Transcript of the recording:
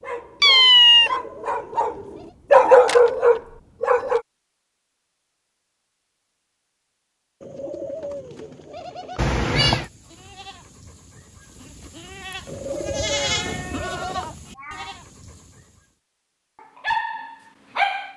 (no speech)